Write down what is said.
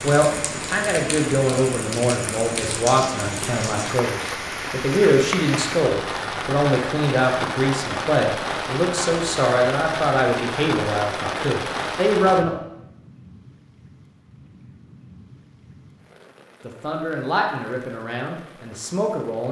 Well, I got a good going over in the morning from old Miss Watson on account of my troubles. But the widow, she didn't scold, but only cleaned off the grease and clay, and looked so sorry that I thought I would behave a while if I could. They rubbing the thunder and lightning ripping around, and the smoke a-rolling.